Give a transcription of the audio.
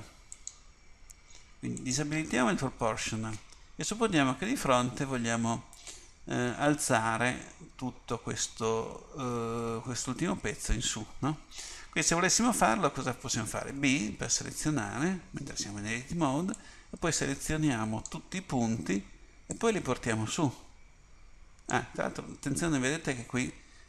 Quindi disabilitiamo il proportional e supponiamo che di fronte vogliamo alzare tutto quest'ultimo pezzo in su, no? Quindi se volessimo farlo, cosa possiamo fare? B per selezionare, mentre siamo in Edit Mode, e poi selezioniamo tutti i punti e poi li portiamo su. Tra l'altro, attenzione, vedete che qui